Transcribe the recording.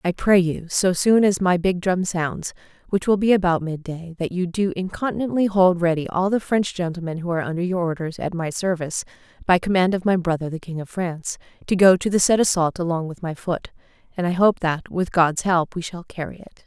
I pray you, so soon as my big drum sounds, which will be about midday, that you do incontinently hold ready all the French gentlemen who are under your orders at my service, by command of my brother the King of France, to go to the said assault along with my foot, and I hope that, with God's help, we shall carry it.